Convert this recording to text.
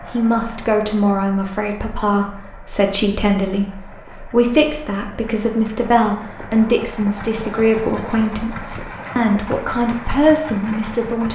"He must go tomorrow, I'm afraid, Papa," said she tenderly. "We fixed that because of Mr. Bell and Dixon's disagreeable acquaintance, and what kind of person Mr. Thornton